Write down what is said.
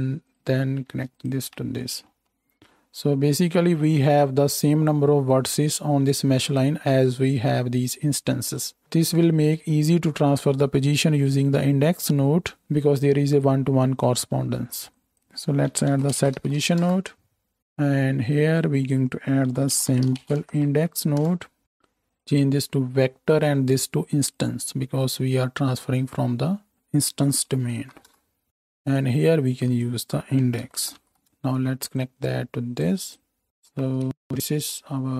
and then connect this to this. So basically we have the same number of vertices on this mesh line as we have these instances. This will make easy to transfer the position using the index node because there is a one-to-one correspondence. So let's add the set position node, and here we're going to add the simple index node. Change this to vector and this to instance because we are transferring from the instance domain. And here we can use the index. Now let's connect that to this. So this is our